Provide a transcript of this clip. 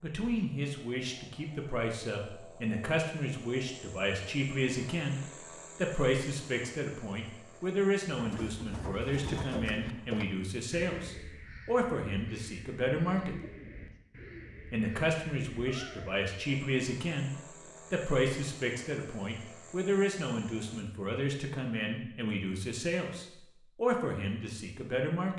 Between his wish to keep the price up and the customer's wish to buy as cheaply as he can, the price is fixed at a point where there is no inducement for others to come in and reduce his sales, or for him to seek a better market. In the customer's wish to buy as cheaply as he can, the price is fixed at a point where there is no inducement for others to come in and reduce his sales, or for him to seek a better market.